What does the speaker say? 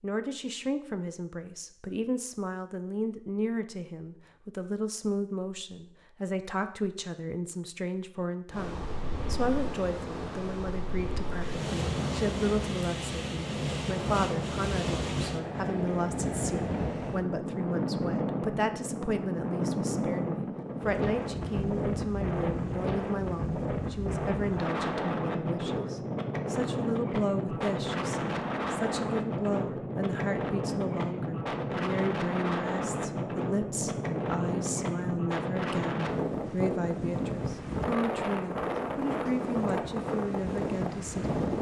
Nor did she shrink from his embrace, but even smiled and leaned nearer to him with a little smooth motion as they talked to each other in some strange foreign tongue. So I went joyfully, though my mother grieved to part with me. She had little to love save me. My father, Conrad Wintersour, having been lost at sea when but 3 months wed, but that disappointment at least was spared me. For at night she came into my room, knowing of my longing. She was ever indulgent to my little wishes. Such a little blow with this, she said. Such a little blow, and the heart beats no longer. The merry brain rests, the lips and eyes smile never again. Grave-eyed Beatrice. Oh, truly, would it grieve you much if we were never again to sit here?